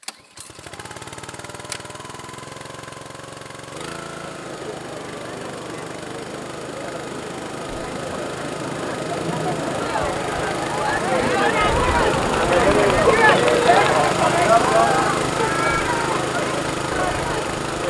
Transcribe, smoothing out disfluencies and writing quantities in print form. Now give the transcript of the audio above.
(no speech)